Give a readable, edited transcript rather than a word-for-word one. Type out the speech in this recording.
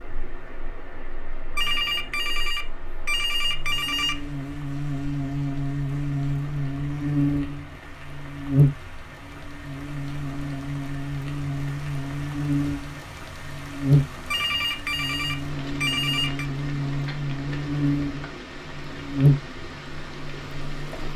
(no speech)